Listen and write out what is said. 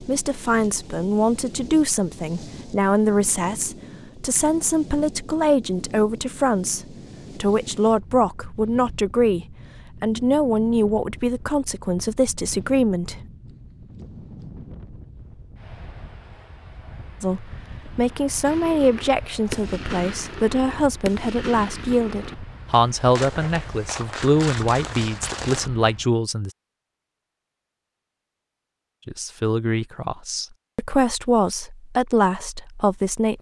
Mr. Finespun wanted to do something, now in the recess, to send some political agent over to France, to which Lord Brock would not agree, and no one knew what would be the consequence of this disagreement. Making so many objections to the place that her husband had at last yielded. Hans held up a necklace of blue and white beads that glistened like jewels in the filigree cross. The request was, at last, of this nature.